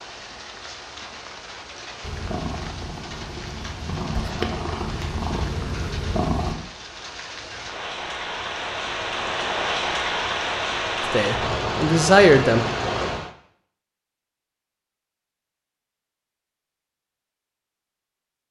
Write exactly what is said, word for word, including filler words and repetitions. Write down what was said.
They desired them.